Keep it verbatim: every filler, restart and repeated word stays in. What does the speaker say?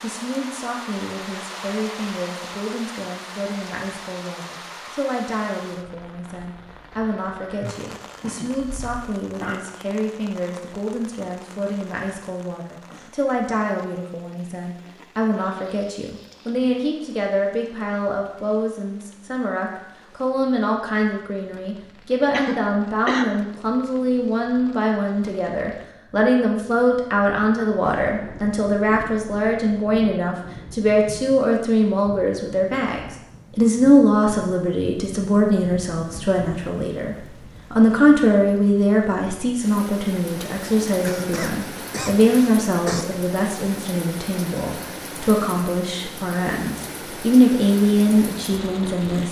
He smoothed softly with his furry fingers the golden scales floating in the ice-cold water. "Till I die, O beautiful one," I said, "I will not forget you." He smoothed softly with his hairy fingers the golden scales floating in the ice-cold water. "Till I die, O beautiful one," he said, "I will not forget you." When they had heaped together a big pile of boughs and samarak, colum, and all kinds of greenery, Gibba and Thumb bound them clumsily one by one together, letting them float out onto the water until the raft was large and buoyant enough to bear two or three mulgars with their bags. It is no loss of liberty to subordinate ourselves to our natural leader. On the contrary, we thereby seize an opportunity to exercise our freedom, availing ourselves of the best instrument obtainable to accomplish our ends, even if alien achievements and this